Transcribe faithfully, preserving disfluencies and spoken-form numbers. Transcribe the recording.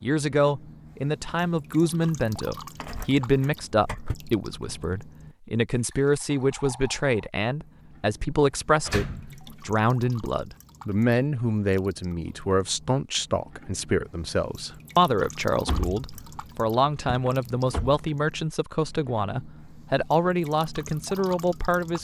Years ago, in the time of Guzman Bento, he had been mixed up, it was whispered, in a conspiracy which was betrayed and, as people expressed it, drowned in blood. The men whom they were to meet were of staunch stock and spirit themselves. Father of Charles Gould, for a long time one of the most wealthy merchants of Costaguana, had already lost a considerable part of his